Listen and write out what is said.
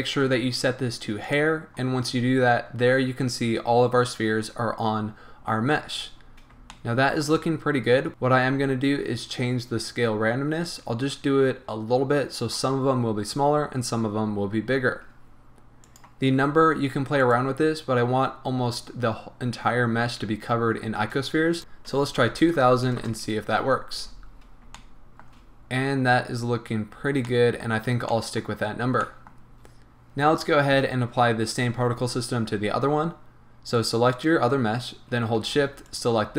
Make sure that you set this to hair, and once you do that, there you can see all of our spheres are on our mesh. Now that is looking pretty good. What I am going to do is change the scale randomness. I'll just do it a little bit, so some of them will be smaller and some of them will be bigger. The number, you can play around with this, but I want almost the entire mesh to be covered in icospheres. So let's try 2000 and see if that works. And that is looking pretty good, and I think I'll stick with that number. Now let's go ahead and apply the same particle system to the other one. So select your other mesh, then hold Shift, select